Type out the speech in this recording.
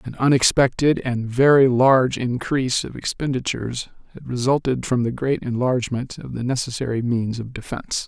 An unexpected and very large increase of expenditures had resulted from the great enlargement of the necessary means of defense.